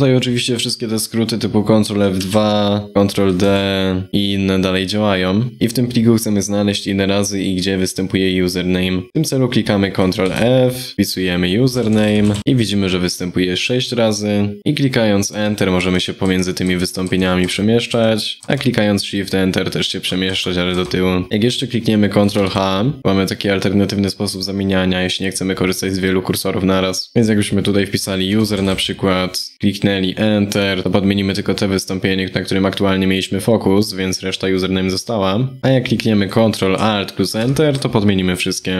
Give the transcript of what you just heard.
Tutaj oczywiście wszystkie te skróty typu Ctrl F2, Ctrl D i inne dalej działają. I w tym pliku chcemy znaleźć, ile razy i gdzie występuje username. W tym celu klikamy Ctrl F, wpisujemy username i widzimy, że występuje 6 razy. I klikając Enter możemy się pomiędzy tymi wystąpieniami przemieszczać, a klikając Shift Enter też się przemieszczać, ale do tyłu. Jak jeszcze klikniemy Ctrl H, mamy taki alternatywny sposób zamieniania, jeśli nie chcemy korzystać z wielu kursorów naraz. Więc jakbyśmy tutaj wpisali user na przykład, kliknęli Enter, to podmienimy tylko te wystąpienie, na którym aktualnie mieliśmy fokus, więc reszta username została. A jak klikniemy Ctrl Alt plus Enter, to podmienimy wszystkie.